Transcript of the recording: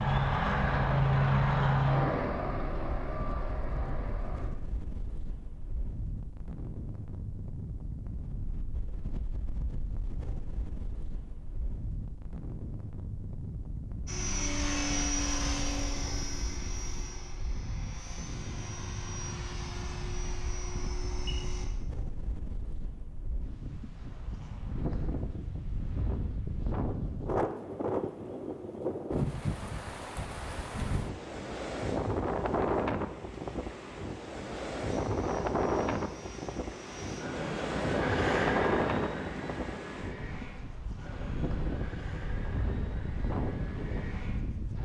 (no speech)